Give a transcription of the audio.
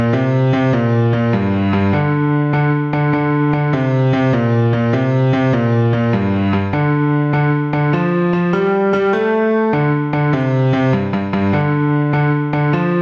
(no speech)